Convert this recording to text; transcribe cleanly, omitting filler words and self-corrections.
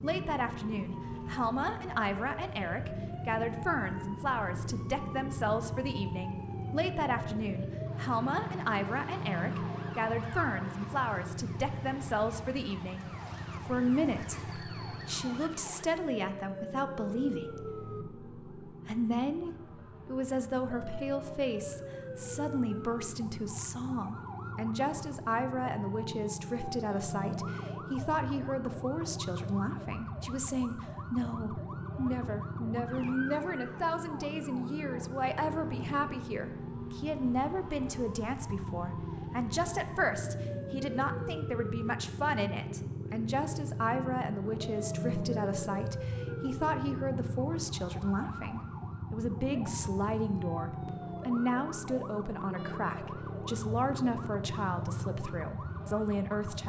Late that afternoon, Helma and Ivra and Eric gathered ferns and flowers to deck themselves for the evening. Late that afternoon, Helma and Ivra and Eric gathered ferns and flowers to deck themselves for the evening. For a minute, she looked steadily at them without believing. And then it was as though her pale face suddenly burst into song. And just as Ivra and the witches drifted out of sight, he thought he heard the forest children laughing. She was saying, "No, never, never, never in 1,000 days and years will I ever be happy here." He had never been to a dance before, and just at first, he did not think there would be much fun in it. And just as Ivra and the witches drifted out of sight, he thought he heard the forest children laughing. It was a big sliding door, and now stood open on a crack, just large enough for a child to slip through. It was only an earth child.